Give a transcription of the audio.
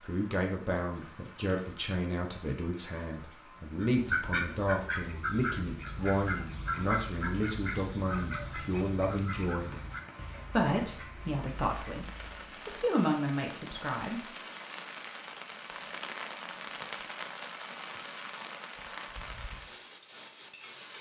who gave a bound that jerked the chain out of Edward's hand, and leaped upon the dark thing, licking it, whining, and uttering little dog moans of pure loving joy. But, he added thoughtfully, a few among them might subscribe.